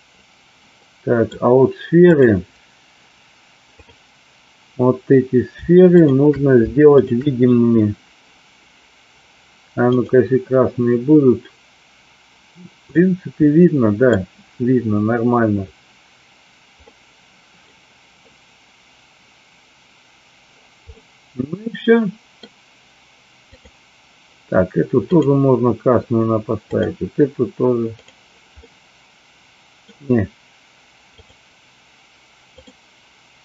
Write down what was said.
Так, а вот сферы, вот эти сферы нужно сделать видимыми. А ну-ка, если красные будут, в принципе видно, да, видно нормально. Ну и все. Так, эту тоже можно красную на поставить. Вот эту тоже. Не.